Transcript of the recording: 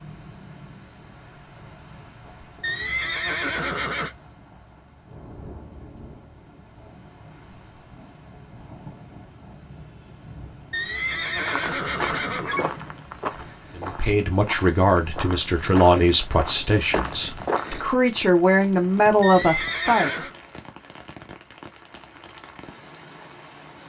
Paid much regard to Mr. Trelawney's protestations. Creature wearing the metal of a thug.